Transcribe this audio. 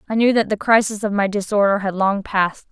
I knew that the crisis of my disorder had long passed.